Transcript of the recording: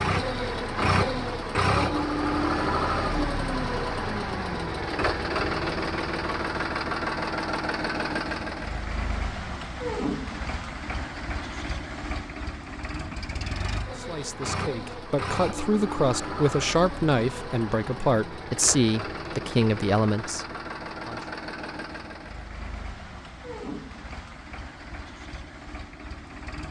Slice this cake, but cut through the crust with a sharp knife and break apart. It's C, the king of the elements.